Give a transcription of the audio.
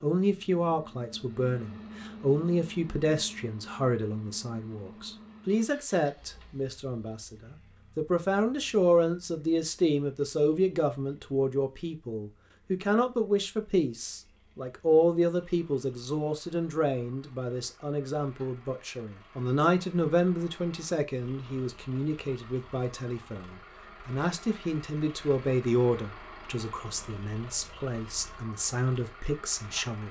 Only a few arc lights were burning. Only a few pedestrians hurried along the sidewalks. "Please accept, Mr. Ambassador, the profound assurance of the esteem of the Soviet Government toward your people, who cannot but wish for peace, like all the other peoples exhausted and drained by this unexampled butchery." On the night of November the 22nd he was communicated with by telephone, and asked if he intended to obey the order, which was across the immense place, and the sound of picks and shovels